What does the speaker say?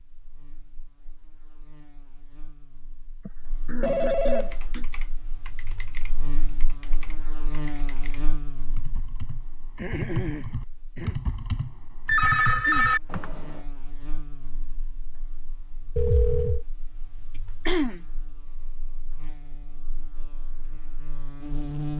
(no speech)